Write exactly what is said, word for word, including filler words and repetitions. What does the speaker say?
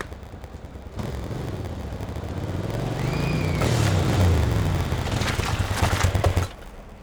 (no speech)